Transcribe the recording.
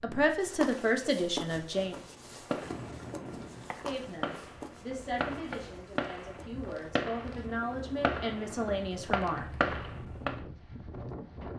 A preface to the first edition of James. Pavement. This second edition demands a few words both of acknowledgement and miscellaneous remark.